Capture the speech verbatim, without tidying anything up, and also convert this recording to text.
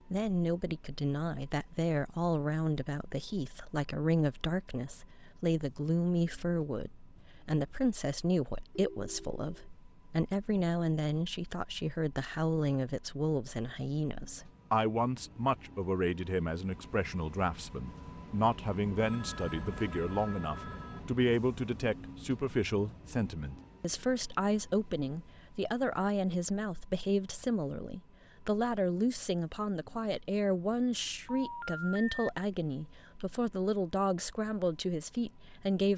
Then nobody could deny that there, all round about the heath, like a ring of darkness, lay the gloomy fir wood, and the princess knew what it was full of, and every now and then she thought she heard the howling of its wolves and hyenas. I once much overrated him as an expressional draftsman, not having then studied the figure long enough to be able to detect superficial sentiment. His first eye's opening, the other eye in his mouth behaved similarly, the latter loosing upon the quiet air one shriek of mental agony before the little dog scrambled to his feet and gave